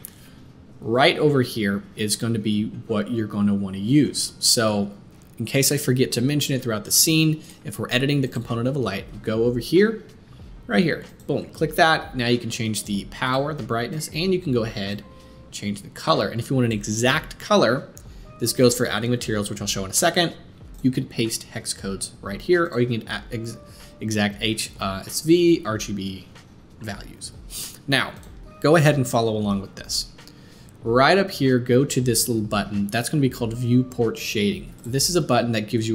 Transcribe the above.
Right over here is going to be what you're going to want to use. So in case I forget to mention it throughout the scene, if we're editing the component of a light, go over here, right here, boom, click that. Now you can change the power, the brightness, and you can go ahead, change the color. And if you want an exact color, this goes for adding materials, which I'll show in a second. You can paste hex codes right here, or you can add exact HSV, RGB values. Now, go ahead and follow along with this. Right up here, go to this little button. That's going to be called Viewport Shading. This is a button that gives you